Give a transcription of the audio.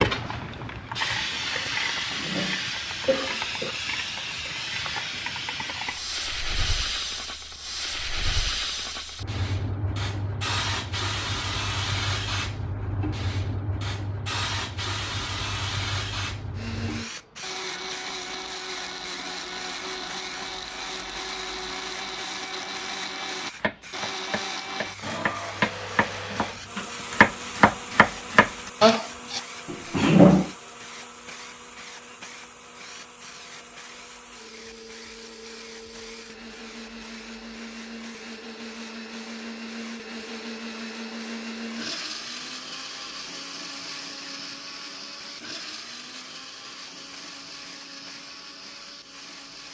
(no speech)